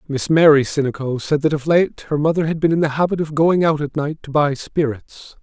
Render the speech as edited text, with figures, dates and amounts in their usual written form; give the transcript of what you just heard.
Miss Mary Sinico said that of late her mother had been in the habit of going out at night to buy spirits.